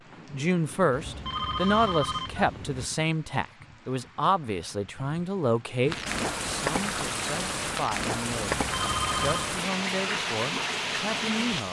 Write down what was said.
June 1st, the Nautilus kept to the same tack. It was obviously trying to locate some precise spot on the ocean. Just as on the day before, Captain Nemo